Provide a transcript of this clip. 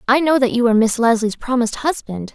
I know that you are Miss Leslie's promised husband.